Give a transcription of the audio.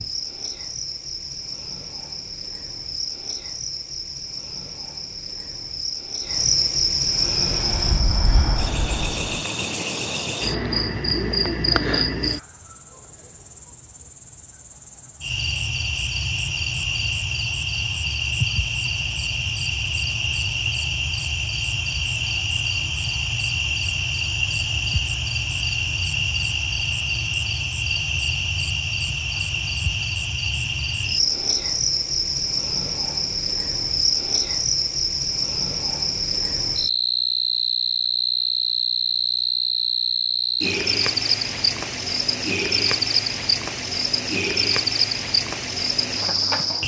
(no speech)